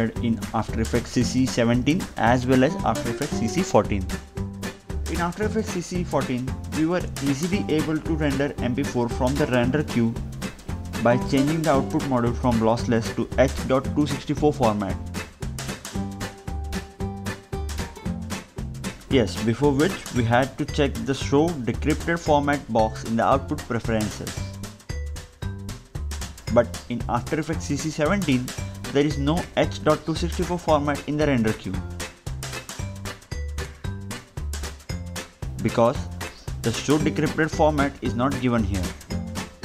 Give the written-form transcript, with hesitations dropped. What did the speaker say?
in After Effects CC 17 as well as After Effects CC 14. In After Effects CC 14, we were easily able to render MP4 from the render queue by changing the output module from lossless to H.264 format. Yes, before which we had to check the show decrypted format box in the output preferences. But in After Effects CC 17, there is no H.264 format in the render queue, because the show decrypted format is not given here.